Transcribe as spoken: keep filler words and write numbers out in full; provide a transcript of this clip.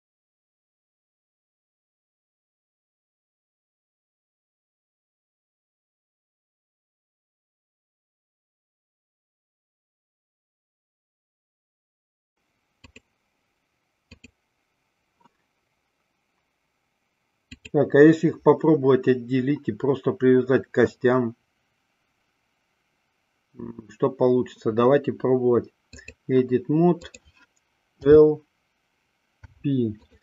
Так, а если их попробовать отделить и просто привязать к костям, что получится? Давайте пробовать. Edit Mode L P.